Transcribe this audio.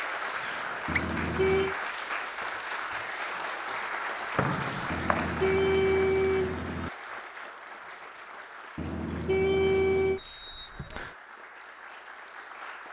(no speech)